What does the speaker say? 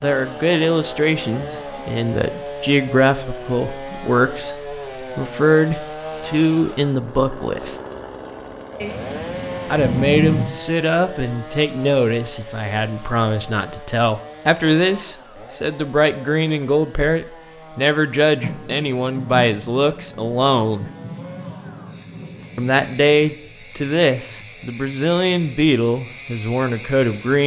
There are good illustrations in the geographical works referred to in the book list. I'd have made him sit up and take notice if I hadn't promised not to tell. After this, said the bright green and gold parrot, never judge anyone by his looks alone. From that day to this, the Brazilian beetle has worn a coat of green